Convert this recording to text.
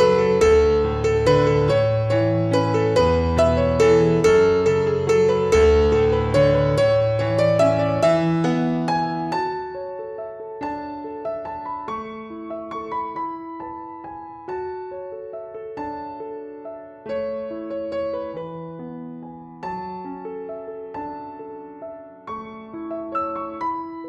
(no speech)